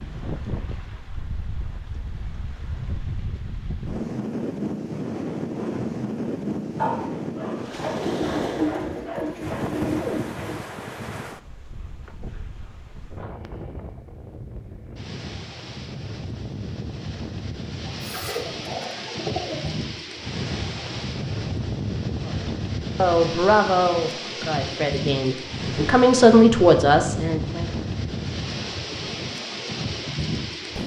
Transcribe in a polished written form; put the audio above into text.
Oh, bravo! cried Fred again, and coming suddenly towards us, and